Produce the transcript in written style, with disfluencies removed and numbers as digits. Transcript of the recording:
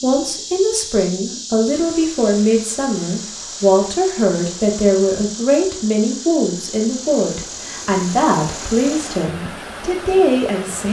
Once in the spring, a little before midsummer, Walter heard that there were a great many wolves in the wood, and that pleased him. Today, and